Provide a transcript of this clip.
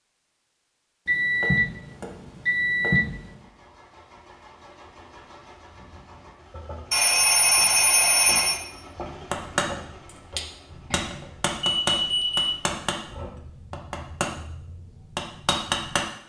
(no speech)